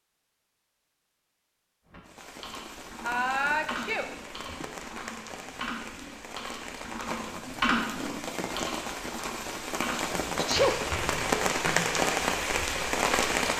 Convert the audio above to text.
Shoot. Shoot.